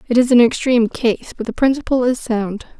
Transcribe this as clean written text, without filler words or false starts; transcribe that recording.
It is an extreme case, but the principle is sound.